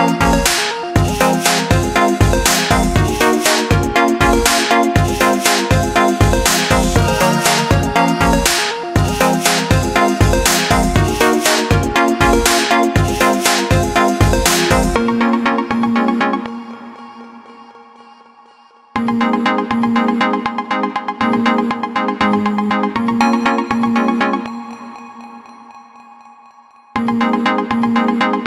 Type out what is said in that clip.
(no speech)